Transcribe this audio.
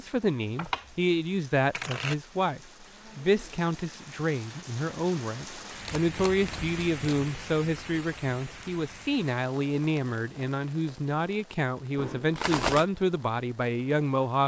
As for the name, he had used that of his wife, Viscountess Drane, in her own right, a notorious beauty of whom, so history recounts, he was senilely enamoured, and on whose naughty account he was eventually run through the body by a young Mohawk.